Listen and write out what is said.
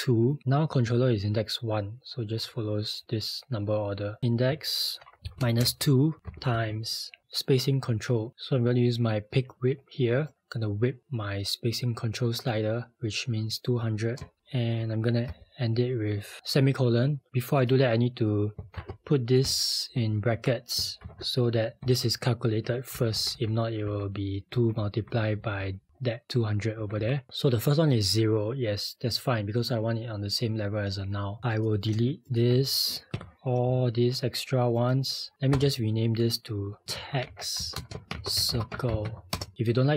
2. Now controller is index 1, so just follows this number order. Index -2 times spacing control. So I'm going to use my pick whip here. I'm going to whip my spacing control slider, which means 200. And I'm going to end it with semicolon. Before I do that, I need to put this in brackets so that this is calculated first. If not, it will be 2 multiplied by that 200 over there. So the first one is 0. Yes, that's fine because I want it on the same level as a null. I will delete this, all these extra ones. Let me just rename this to text circle. If you don't like